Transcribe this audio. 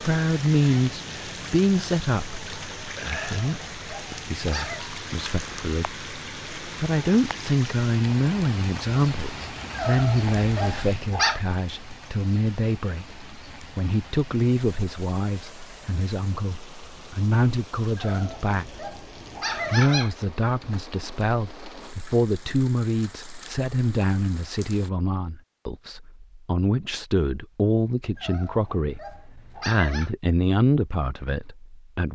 Crowd means being set up, he said respectfully. But I don't think I know any examples. Then he lay with Fakir Taj till near daybreak, when he took leave of his wives and his uncle, and mounted Kurajan's back. Nor was the darkness dispelled before the two Marids set him down in the city of Oman, on which stood all the kitchen crockery, and in the under part of it, at